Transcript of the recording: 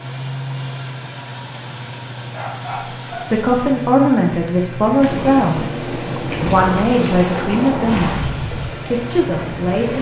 The coffin ornamented with floral crowns, one made by the Queen of Denmark. His chisel laid in